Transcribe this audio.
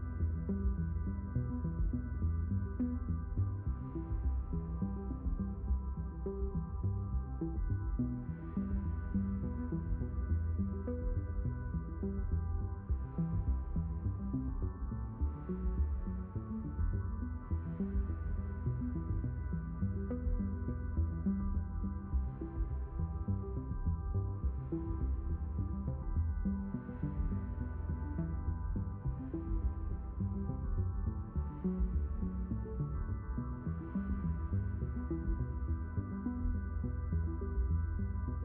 (no speech)